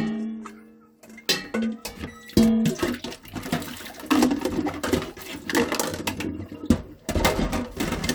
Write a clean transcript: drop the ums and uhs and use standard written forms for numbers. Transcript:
(no speech)